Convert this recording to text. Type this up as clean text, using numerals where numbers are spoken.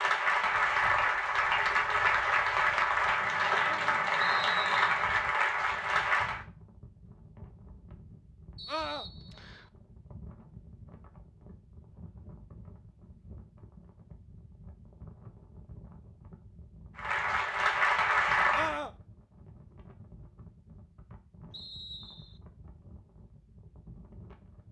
(no speech)